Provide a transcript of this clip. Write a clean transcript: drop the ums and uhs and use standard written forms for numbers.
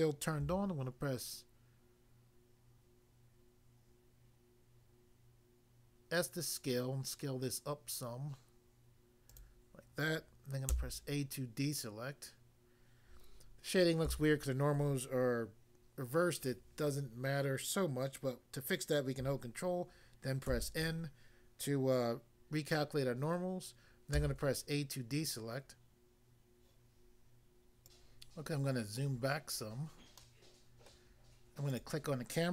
still turned on. I'm going to press S to scale and scale this up some like that. And I'm going to press A to deselect. The shading looks weird because the normals are reversed. It doesn't matter so much, but to fix that we can hold Control, then press N to recalculate our normals. And then I'm going to press A to deselect. Okay, I'm going to zoom back some. I'm going to click on the camera.